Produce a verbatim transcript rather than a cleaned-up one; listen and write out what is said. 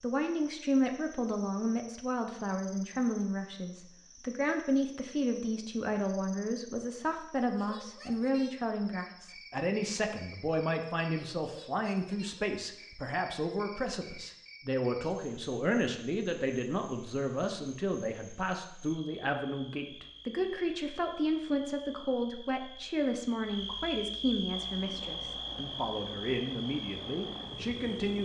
The winding streamlet rippled along amidst wildflowers and trembling rushes. The ground beneath the feet of these two idle wanderers was a soft bed of moss and rarely trodden grass. At any second, the boy might find himself flying through space, perhaps over a precipice. They were talking so earnestly that they did not observe us until they had passed through the avenue gate. The good creature felt the influence of the cold, wet, cheerless morning quite as keenly as her mistress, and followed her in immediately. She continued